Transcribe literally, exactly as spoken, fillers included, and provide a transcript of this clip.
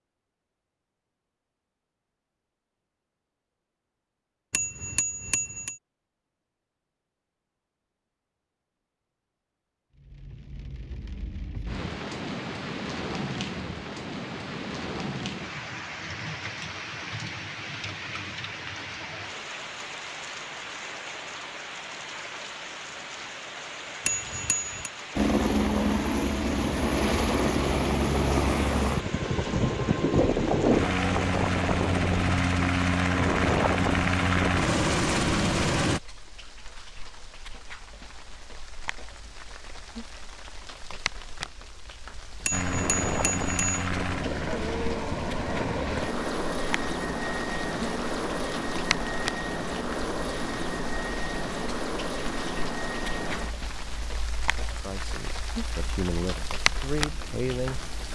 Human lips. Three, hailing.